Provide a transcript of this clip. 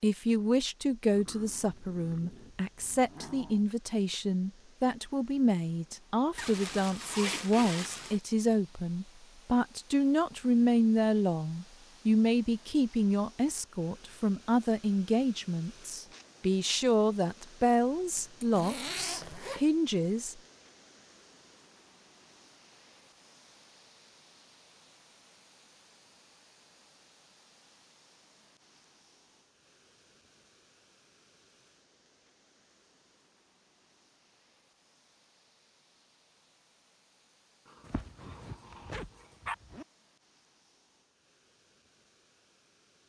If you wish to go to the supper room, accept the invitation that will be made after the dances whilst it is open, but do not remain there long. You may be keeping your escort from other engagements. Be sure that bells, locks, hinges,